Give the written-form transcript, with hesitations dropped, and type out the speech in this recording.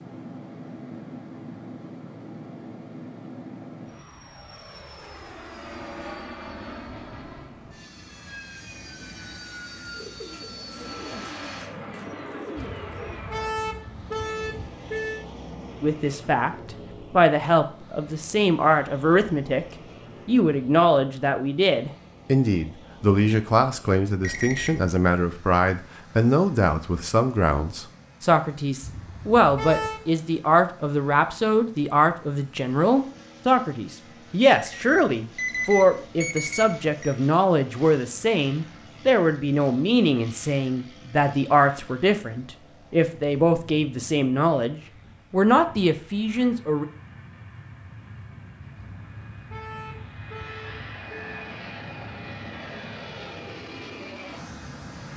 with this fact, by the help of the same art of arithmetic, you would acknowledge that we did. Indeed, the leisure class claims the distinction as a matter of pride, and no doubt with some grounds. Socrates: well, but is the art of the rhapsode the art of the general? Socrates: yes, surely, for if the subject of knowledge were the same, there would be no meaning in saying that the arts were different, if they both gave the same knowledge. Were not the Ephesians